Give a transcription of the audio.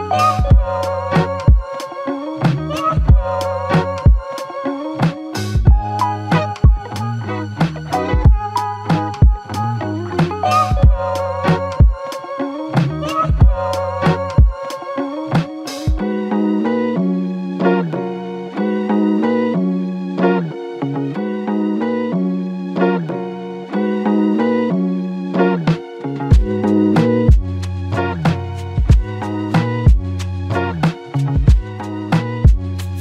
(no speech)